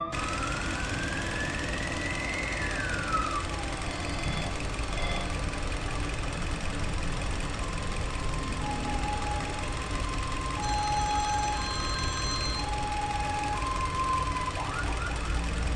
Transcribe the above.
(no speech)